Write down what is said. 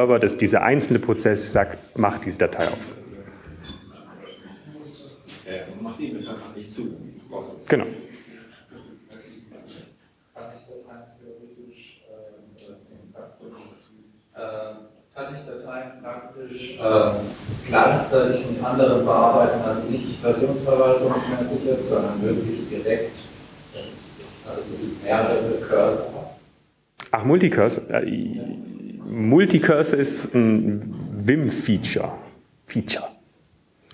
dass dieser einzelne Prozess sagt, mach diese Datei auf. Mach die mit einfach nicht zu. Genau. Kann ich Dateien praktisch gleichzeitig mit anderen bearbeiten, also nicht versionsverwaltungsmäßig, sondern wirklich direkt, also das sind mehrere Cursor. Ach, Multicursor? Multicursor ist ein Vim-Feature.